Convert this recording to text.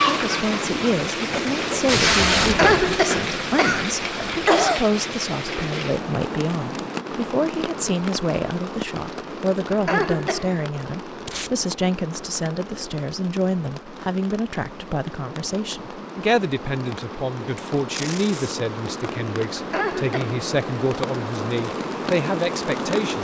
Papa's fancy is, he could not say that he was eating except onions, and he supposed the saucepan lid might be on. Before he had seen his way out of the shop, or the girl had done staring at him, Mrs. Jenkins descended the stairs and joined them, having been attracted by the conversation. "Gather dependent upon good fortune neither," said Mr. Kenwigs, taking his second daughter on his knee. "They have expectations."